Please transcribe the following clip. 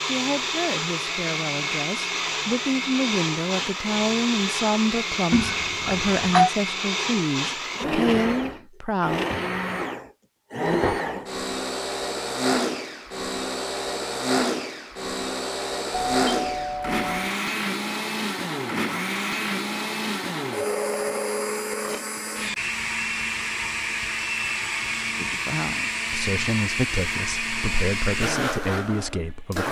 He had heard his farewell address, looking from the window at the towering and sombre clumps of her ancestral trees, pale, proud. Assertion is fictitious, prepared purposely to aid the escape of a